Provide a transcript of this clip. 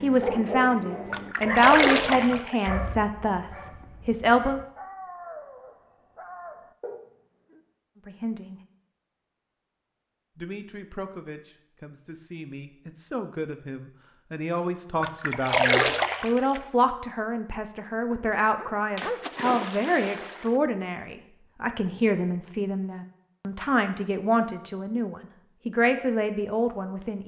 He was confounded, and bowing his head in his hands, sat thus, his elbow comprehending. Dmitri Prokofitch comes to see me. It's so good of him, and he always talks about me. They would all flock to her and pester her with their outcry of, "How very extraordinary!" I can hear them and see them now. From time to get wonted to a new one. He gravely laid the old one within